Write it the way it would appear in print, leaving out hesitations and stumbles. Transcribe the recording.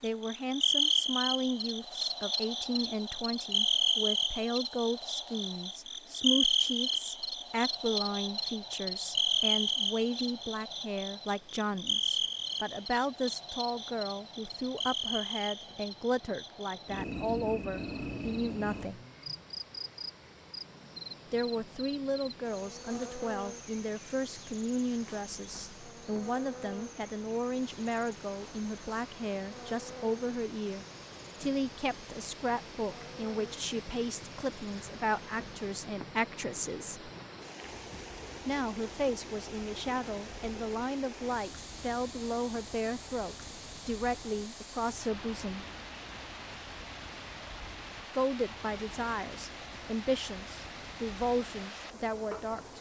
They were handsome, smiling youths of 18 and 20, with pale gold skins, smooth cheeks, aquiline features, and wavy black hair like Johnny's. But about this tall girl who threw up her head and glittered like that all over, he knew nothing. There were 3 little girls under 12 in their first communion dresses, and one of them had an orange marigold in her black hair just over her ear. Tilly kept a scrapbook in which she pasted clippings about actors and actresses. Now her face was in the shadow, and the line of light fell below her bare throat, directly across her bosom. Goaded by desires, ambitions, revulsions that were dark